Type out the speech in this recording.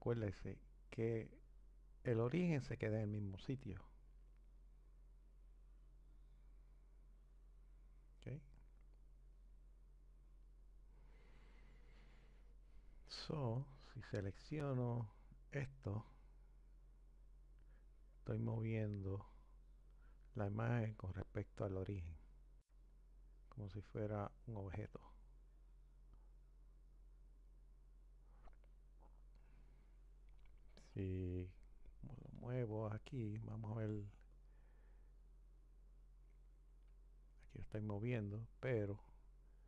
Acuérdese que el origen se queda en el mismo sitio. Okay. Si selecciono esto, estoy moviendo la imagen con respecto al origen, como si fuera un objeto. Si lo muevo aquí, vamos a ver, aquí lo estoy moviendo, pero